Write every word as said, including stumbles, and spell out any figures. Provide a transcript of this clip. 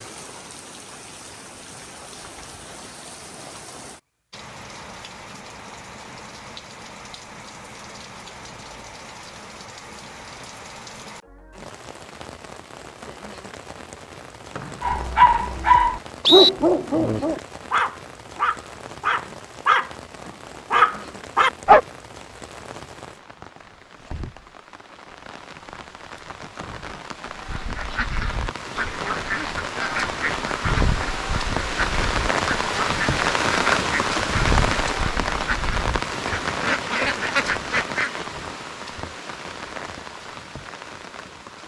(no speech)